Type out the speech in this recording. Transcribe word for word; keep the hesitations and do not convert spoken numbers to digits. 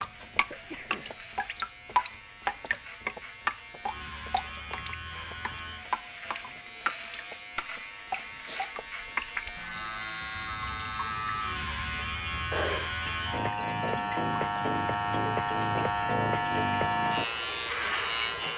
(no speech)